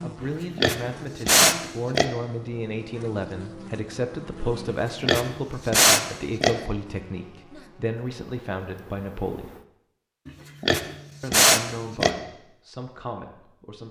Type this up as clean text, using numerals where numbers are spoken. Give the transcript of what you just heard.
A brilliant mathematician born in Normandy in 1811 had accepted the post of astronomical professor at the École Polytechnique, then recently founded by Napoleon. An unknown body, some comet or some